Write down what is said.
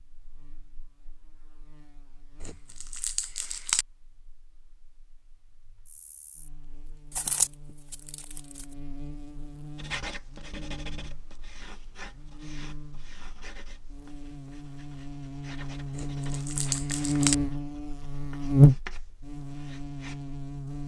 (no speech)